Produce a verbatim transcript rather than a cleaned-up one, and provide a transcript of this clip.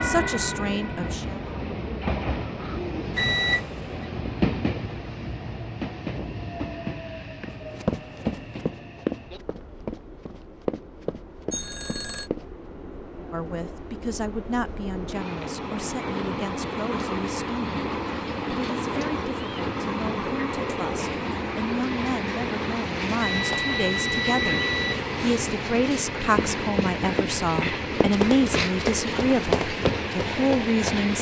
Such a strain of shallow with, because I would not be ungenerous or set you against crows in the scheme. But it is very difficult to know whom to trust, and young men never know their minds two days together. He is the greatest coxcomb I ever saw, and amazingly disagreeable. The cool reasonings